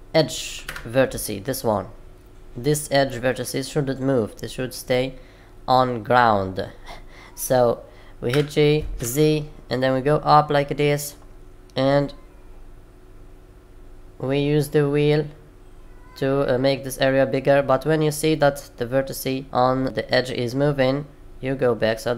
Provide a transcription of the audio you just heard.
edge vertices, this edge vertices shouldn't move, they should stay on ground. So we hit G, Z, and then we go up like this, and we use the wheel to make this area bigger. But when you see that the vertex on the edge is moving, you go back. So